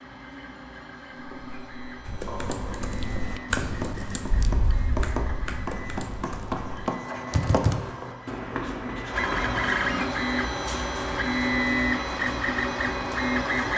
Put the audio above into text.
(no speech)